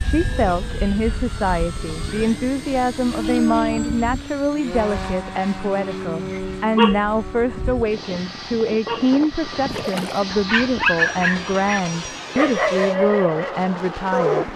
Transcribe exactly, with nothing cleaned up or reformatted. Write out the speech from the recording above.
She felt in his society the enthusiasm of a mind naturally delicate and poetical, and now first awakened to a keen perception of the beautiful and grand, beautifully rural and retired.